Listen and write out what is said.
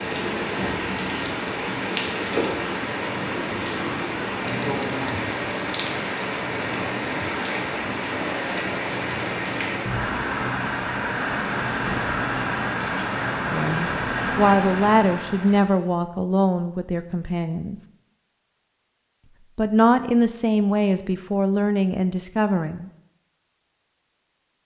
while the latter should never walk alone with their companions. But not in the same way as before learning and discovering.